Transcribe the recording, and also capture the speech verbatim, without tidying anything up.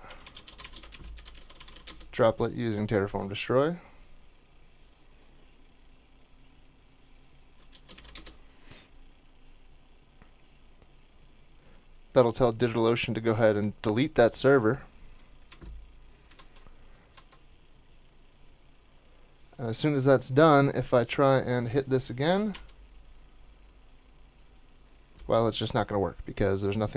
Droplet using Terraform Destroy. That'll tell DigitalOcean to go ahead and delete that server. And as soon as that's done, if I try and hit this again, well, it's just not going to work because there's nothing